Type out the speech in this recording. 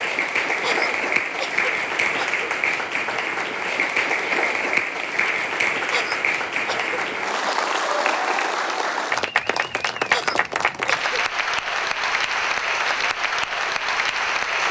(no speech)